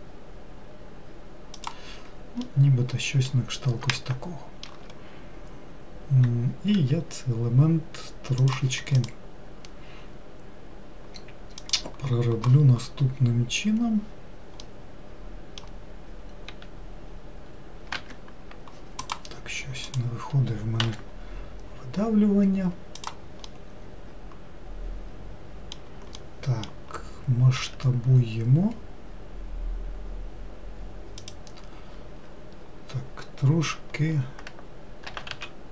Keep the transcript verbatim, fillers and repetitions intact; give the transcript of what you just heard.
Нібито щось на кшталт ось такого. І я цей елемент трошечки пророблю наступним чином. Так, щось не виходить в мене видавлювання. Так, масштабуємо. Так, трошки